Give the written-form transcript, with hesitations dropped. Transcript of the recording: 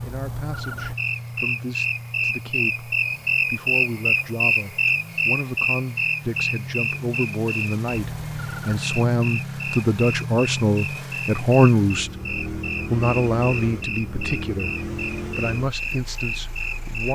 in our passage from this to the Cape, before we left Java, one of the convicts had jumped overboard in the night and swam to the Dutch arsenal at Hoornroost. Will not allow me to be particular, but I must instance